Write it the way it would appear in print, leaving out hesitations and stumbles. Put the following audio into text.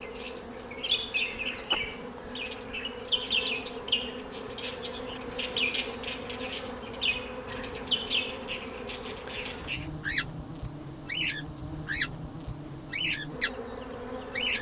(no speech)